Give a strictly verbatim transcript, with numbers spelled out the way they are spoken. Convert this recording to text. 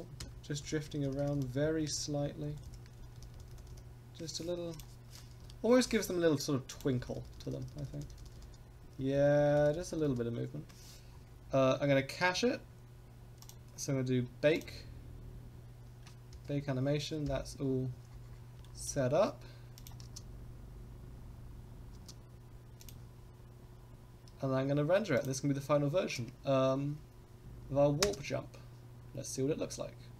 just drifting around very slightly. Just a little, almost gives them a little sort of twinkle to them, I think. Yeah, just a little bit of movement. Uh, I'm going to cache it. So I'm going to do bake. Bake animation, that's all set up. And I'm going to render it. This is going to be the final version um, of our warp jump. Let's see what it looks like.